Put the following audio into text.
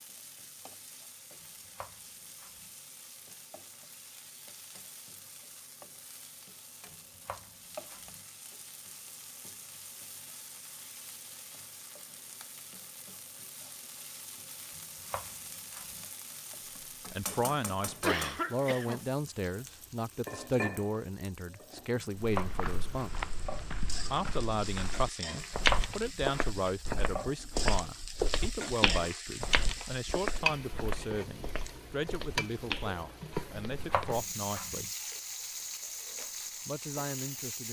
And fry a nice brown. Laura went downstairs, knocked at the study door, and entered, scarcely waiting for the response. After larding and trussing it, put it down to roast at a brisk fire. Keep it well basted, and a short time before serving, dredge it with a little flour, and let it froth nicely. Much as I am interested